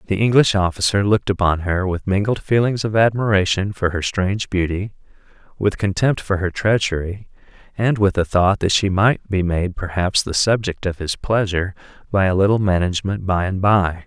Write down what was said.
The English officer looked upon her with mingled feelings of admiration for her strange beauty, with contempt for her treachery, and with the thought that she might be made perhaps the subject of his pleasure by a little management by and by.